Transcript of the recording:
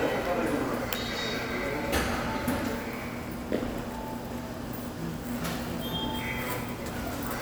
(no speech)